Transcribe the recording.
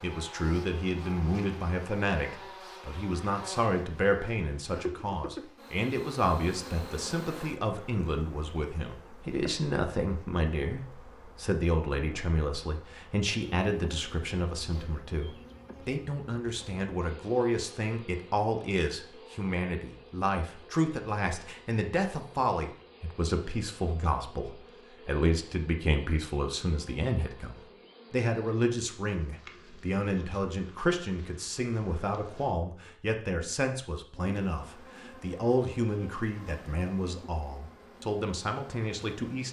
It was true that he had been wounded by a fanatic, but he was not sorry to bear pain in such a cause, and it was obvious that the sympathy of England was with him. "It is nothing, my dear," said the old lady tremulously, and she added the description of a symptom or two. "They don't understand what a glorious thing it all is. Humanity, life, truth at last, and the death of folly." It was a peaceful gospel. At least it became peaceful as soon as the end had come. They had a religious ring. The unintelligent Christian could sing them without a qualm, yet their sense was plain enough. The old human creed that man was all told them simultaneously to east